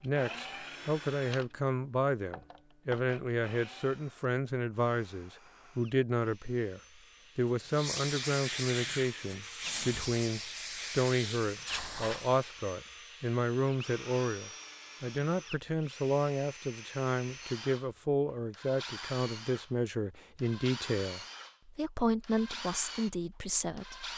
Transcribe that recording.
Next, how could I have come by them? Evidently I had certain friends and advisors who did not appear. There was some underground communication between Stonyhurst or Oscott and my rooms at Oriel. I do not pretend so long after the time to give a full or exact account of this measure in detail. The appointment was indeed preserved.